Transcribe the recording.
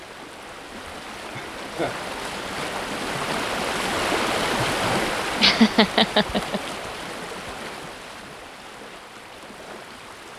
(no speech)